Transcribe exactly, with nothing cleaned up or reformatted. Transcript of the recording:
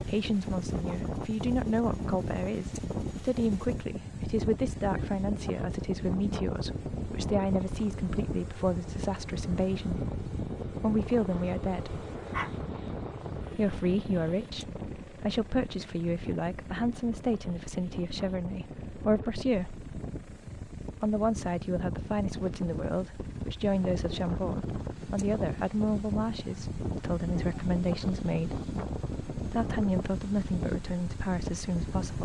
Patience, Monseigneur, for you do not know what Colbert is. Study him quickly. It is with this dark financier as it is with meteors, which the eye never sees completely before the disastrous invasion. When we feel them, we are dead. You are free, you are rich. I shall purchase for you, if you like, a handsome estate in the vicinity of Cheverny, or of Bracieux. On the one side you will have the finest woods in the world, which join those of Chambord. On the other, admirable marshes, told him his recommendations made. D'Artagnan thought of nothing but returning to Paris as soon as possible.